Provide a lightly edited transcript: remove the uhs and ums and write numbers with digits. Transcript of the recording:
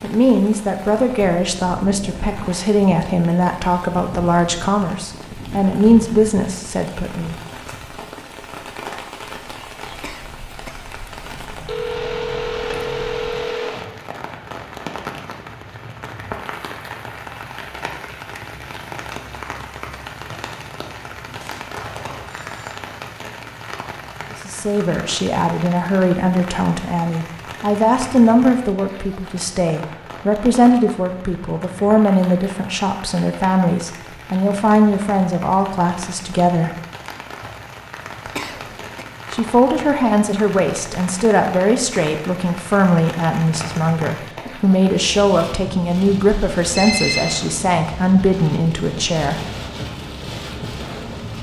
It means that Brother Garish thought Mr. Peck was hitting at him in that talk about the large commerce. And it means business, said Putney. Savor, she added in a hurried undertone to Annie. I've asked a number of the work people to stay, representative work people, the foremen in the different shops and their families, and you'll find your friends of all classes together. She folded her hands at her waist and stood up very straight, looking firmly at Mrs. Munger, who made a show of taking a new grip of her senses as she sank unbidden into a chair.